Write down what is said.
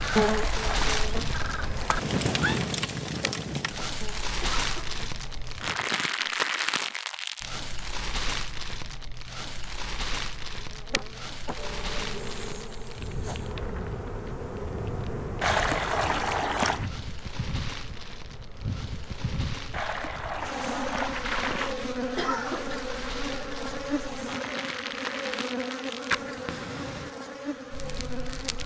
(no speech)